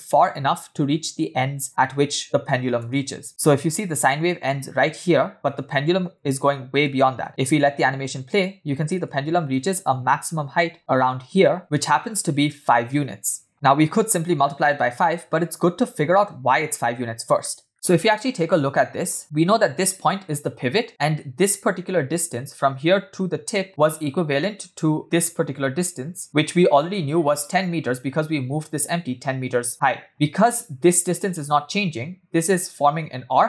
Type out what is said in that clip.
far enough to reach the ends at which the pendulum reaches. So if you see, the sine wave ends right here, but the pendulum is going way beyond that. If we let the animation play, you can see the pendulum reaches a maximum height around here, which happens to be 5 units. Now we could simply multiply it by 5, but it's good to figure out why it's 5 units first. So if you actually take a look at this, we know that this point is the pivot, and this particular distance from here to the tip was equivalent to this particular distance, which we already knew was 10 meters because we moved this empty 10 meters high. Because this distance is not changing, this is forming an arc,